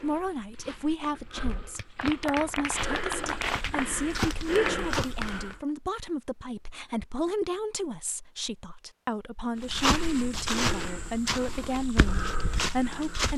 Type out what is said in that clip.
Tomorrow night, if we have a chance, we dolls must take a step and see if we can reach Raggedy Andy from the bottom of the pipe and pull him down to us, she thought. Out upon the shiny new tea butter until it began raining, and hoped and